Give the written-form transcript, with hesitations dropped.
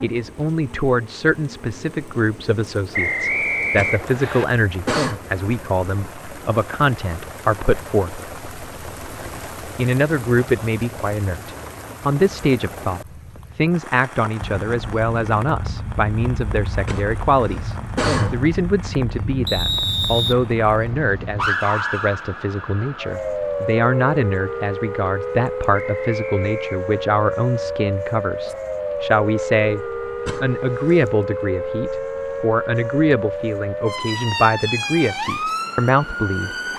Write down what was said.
It is only towards certain specific groups of associates that the physical energy, as we call them, of a content are put forth. In another group it may be quite inert. On this stage of thought, things act on each other as well as on us by means of their secondary qualities. The reason would seem to be that, although they are inert as regards the rest of physical nature, they are not inert as regards that part of physical nature which our own skin covers. Shall we say, an agreeable degree of heat, or an agreeable feeling occasioned by the degree of heat. Our mouth bleed,